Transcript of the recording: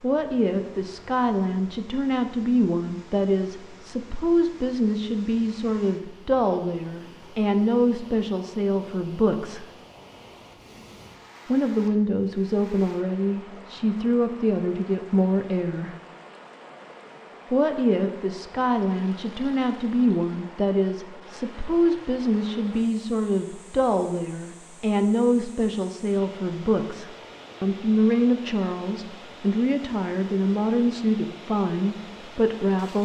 What if the Skyland should turn out to be one? That is, suppose business should be sort of dull there, and no special sale for books. One of the windows was open already. She threw up the other to get more air. What if the Skyland should turn out to be one? That is, suppose business should be sort of dull there, and no special sale for books. From the reign of Charles, and reattired in a modern suit of fine but raffled